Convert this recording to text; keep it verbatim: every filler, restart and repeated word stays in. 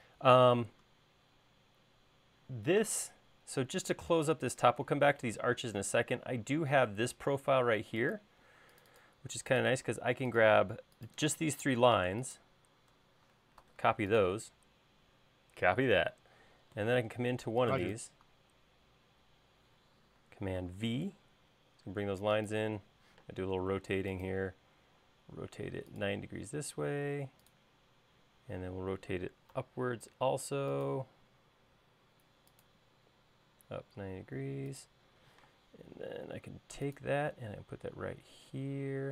Um, this, so just to close up this top, we'll come back to these arches in a second. I do have this profile right here, which is kind of nice because I can grab just these three lines, copy those, copy that, and then I can come into one of these, Command V, so bring those lines in. I do a little rotating here, rotate it nine degrees this way, and then we'll rotate it upwards also, up nine degrees, and then I can take that and I put that right here.